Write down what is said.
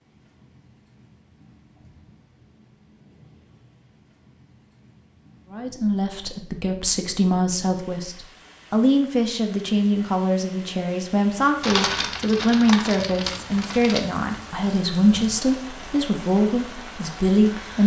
Right and left at the gap 60 miles southwest. A lean fish of the changing colors of the cherry swam softly to the glimmering surface and stared at Nod. I had his Winchester, his revolver, his billy, and